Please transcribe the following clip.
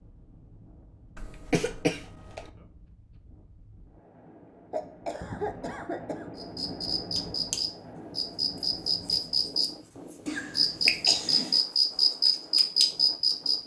(no speech)